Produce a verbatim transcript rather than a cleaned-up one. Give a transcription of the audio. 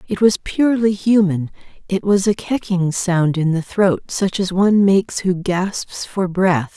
It was purely human. It was a kecking sound in the throat, such as one makes who gasps for breath.